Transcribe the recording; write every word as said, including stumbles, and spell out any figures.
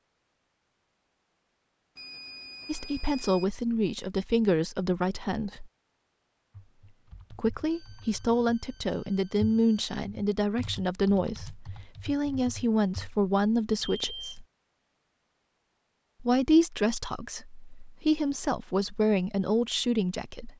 Placed a pencil within reach of the fingers of the right hand. Quickly he stole on tiptoe in the dim moonshine in the direction of the noise, feeling as he went for one of the switches. Why these dress togs? He himself was wearing an old shooting jacket,